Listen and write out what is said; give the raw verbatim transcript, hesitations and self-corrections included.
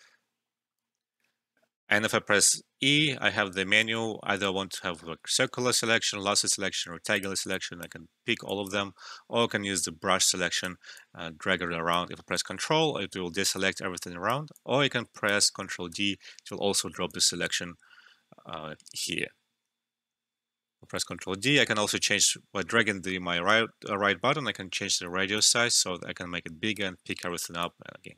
And if I press E, I have the menu. Either I want to have like circular selection, lasso selection, rectangular selection. I can pick all of them, or I can use the brush selection, uh, drag it around. If I press Control, it will deselect everything around, or I can press Control D. It will also drop the selection uh, here. I press Control D. I can also change by dragging the my right uh, right button. I can change the radius size so that I can make it bigger and pick everything up again.